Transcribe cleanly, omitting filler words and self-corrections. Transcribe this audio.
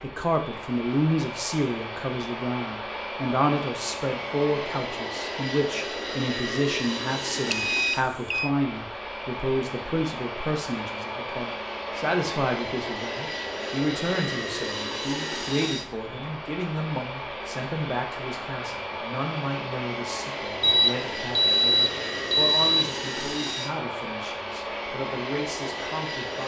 A carpet from the looms of Syria covers the ground, and on it are spread 4 couches, in which, in a position half sitting, half reclining, repose the principal personages of the part. Satisfied with this regard, he returned to his servants, who waited for him, giving them money, sent them back to his castle, that none might know the secret that led captive there. For armies of composed not of Phoenicians, but of the races conquered by